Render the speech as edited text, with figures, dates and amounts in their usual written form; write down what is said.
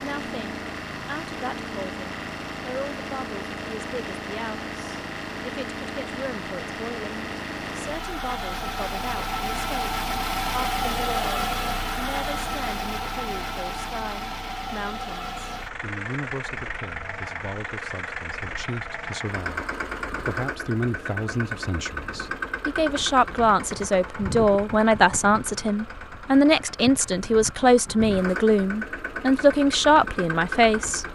Now think, out of that cauldron, where all the bubbles would be as big as the Alps, if it could get room for its boiling. Certain bubbles have bubbled out and escaped, up and below, and there they stand in the cool, cold sky, mountains. In the universe of the king, this volatile substance had ceased to survive, perhaps through many thousands of centuries. He gave a sharp glance at his open door when I thus answered him, and the next instant he was close to me in the gloom, and looking sharply in my face.